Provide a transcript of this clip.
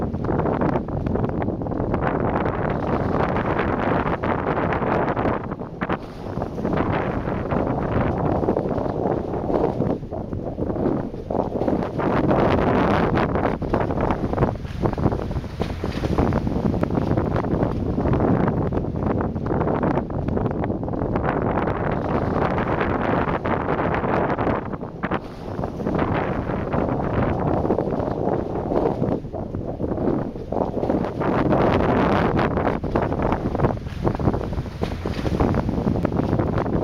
(no speech)